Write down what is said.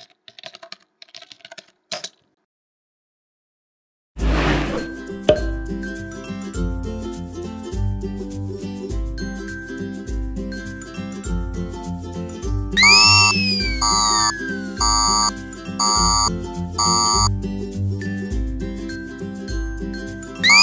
(no speech)